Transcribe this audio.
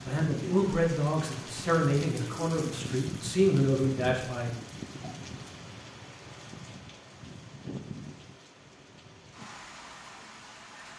And with the ill-bred dogs serenading in a corner of the street, seeing the notary dash by.